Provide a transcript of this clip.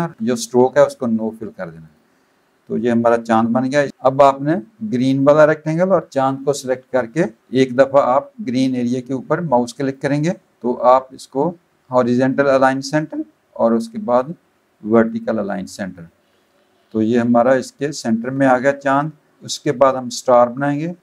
जो स्ट्रोक है उसको नो फिल कर देना। तो ये हमारा चांद बन गया। अब आपने ग्रीन वाला रेक्टेंगल और चांद को सिलेक्ट करके एक दफ़ा आप ग्रीन एरिया के ऊपर माउस क्लिक करेंगे तो आप इसको हॉरिजेंटल अलाइन सेंटर और उसके बाद वर्टिकल अलाइन सेंटर, तो ये हमारा इसके सेंटर में आ गया चांद। उसके बाद हम स्टार बनाएंगे।